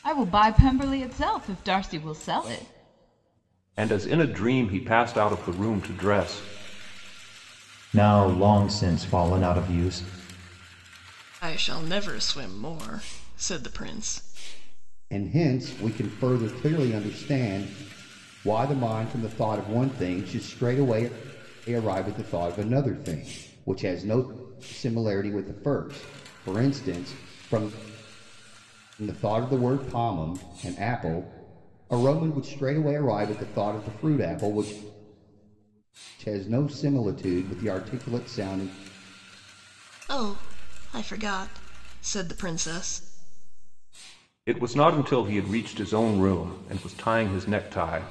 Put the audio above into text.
I will buy Pemberley itself if Darcy will sell it. And as in a dream he passed out of the room to dress. Now long since fallen out of use. I shall never swim more, said the prince. And hence we can further clearly understand why the mind from the thought of one thing should straightway arrive at the thought of another thing, which has no similarity with the first. For instance, from the thought of the word pomum, an apple, a Roman would straightway arrive at the thought of the fruit apple, which has no similitude with the articulate sounding. Oh, I forgot, said the princess. It was not until he had reached his own room and was tying his necktie